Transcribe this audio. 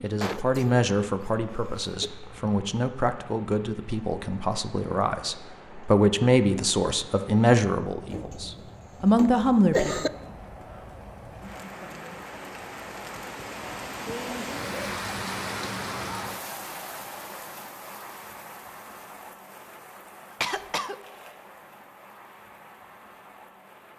It is a party measure for party purposes, from which no practical good to the people can possibly arise, but which may be the source of immeasurable evils. Among the humbler people.